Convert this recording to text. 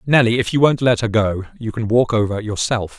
Nellie, if you won't let her go, you can walk over yourself.